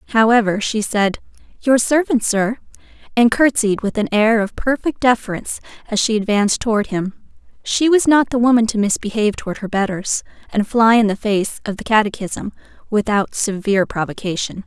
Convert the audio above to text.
However, she said, "Your servant, sir," and curtsied with an air of perfect deference as she advanced toward him. She was not the woman to misbehave toward her betters, and fly in the face of the catechism without severe provocation.